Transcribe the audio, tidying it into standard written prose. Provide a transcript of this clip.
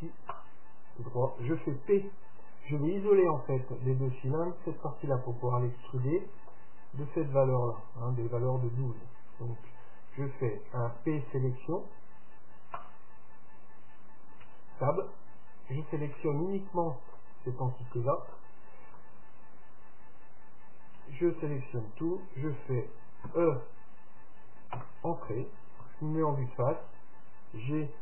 droit, je fais P. Je vais isoler en fait les deux cylindres, cette partie-là pour pouvoir l'extruder de cette valeur-là, hein, des valeurs de 12. Donc, je fais un P sélection, tab, je sélectionne uniquement cette entité-là, je sélectionne tout, je fais E, entrée, je me mets en vue de face, G,